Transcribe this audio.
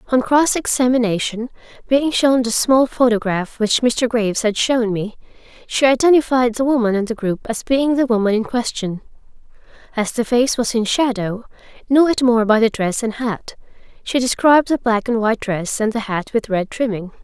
On cross-examination, being shown the small photograph which Mr. Graves had shown me, she identified the woman in the group as being the woman in question. As the face was in shadow, knew it more by the dress and hat. She described the black and white dress and the hat with red trimming.